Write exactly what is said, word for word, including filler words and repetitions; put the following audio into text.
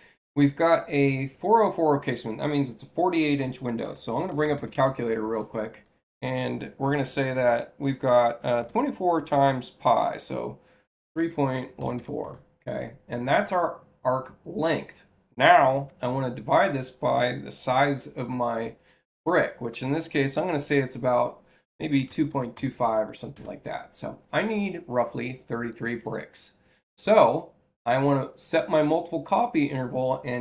We've got a four oh four casement. That means it's a forty-eight inch window. So I'm going to bring up a calculator real quick. And we're going to say that we've got uh, twenty-four times pi. So three point one four. Okay. And that's our arc length. Now I want to divide this by the size of my brick, which in this case I'm going to say it's about maybe two point two five or something like that. So I need roughly thirty-three bricks. So I want to set my multiple copy interval and